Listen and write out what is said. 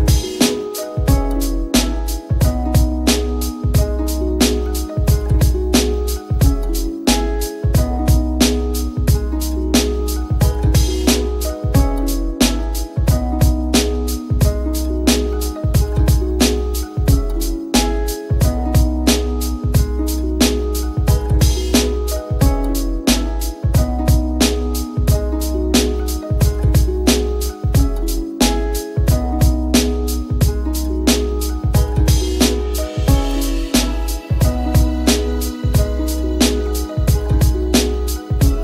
(no speech)